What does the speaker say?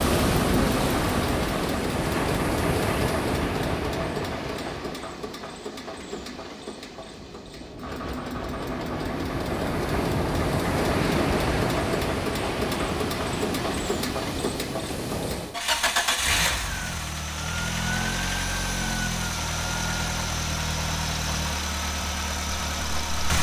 (no speech)